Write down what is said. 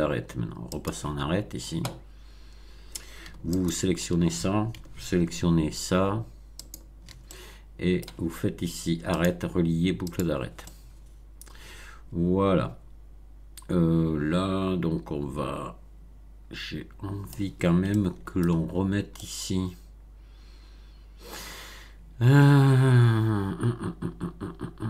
Arrête maintenant, on repasse en arrête ici. Vous sélectionnez ça, et vous faites ici arrête, relier, boucle d'arrête. Voilà. Là, donc on va... J'ai envie quand même que l'on remette ici.